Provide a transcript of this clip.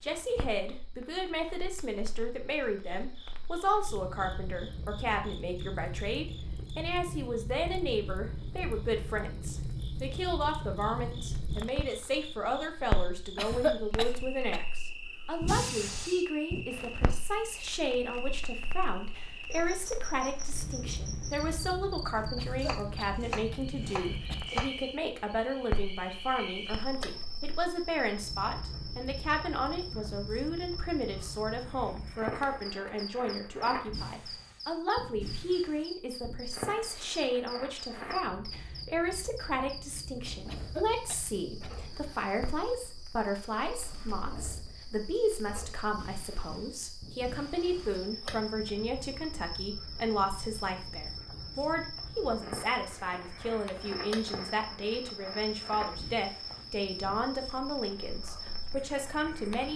Jesse Head, the good Methodist minister that married them, was also a carpenter or cabinet maker by trade, and as he was then a neighbor, they were good friends. They killed off the varmints and made it safe for other fellers to go into the woods with an axe. A lovely pea green is the precise shade on which to found aristocratic distinction. There was so little carpentering or cabinet making to do that he could make a better living by farming or hunting. It was a barren spot, and the cabin on it was a rude and primitive sort of home for a carpenter and joiner to occupy. A lovely pea green is the precise shade on which to found aristocratic distinction. Let's see. The fireflies, butterflies, moths. The bees must come, I suppose. He accompanied Boone from Virginia to Kentucky and lost his life there. Lord, he wasn't satisfied with killing a few Injuns that day to revenge Father's death. Day dawned upon the Lincolns, which has come to many